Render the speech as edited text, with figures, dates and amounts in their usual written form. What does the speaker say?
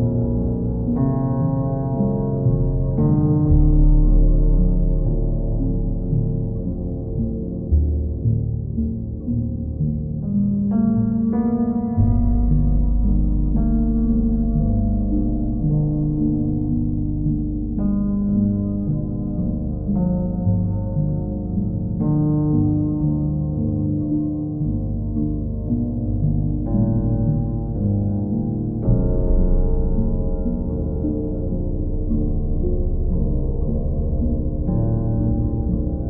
(no speech)